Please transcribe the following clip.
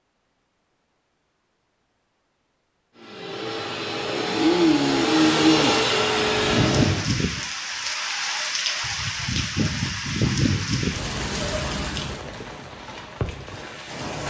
(no speech)